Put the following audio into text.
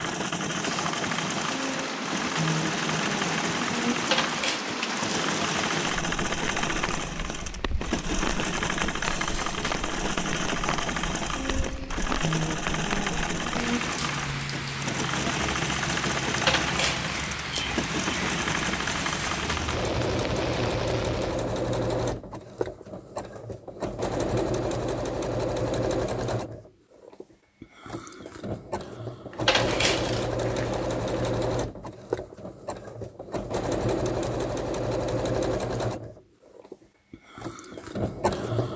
(no speech)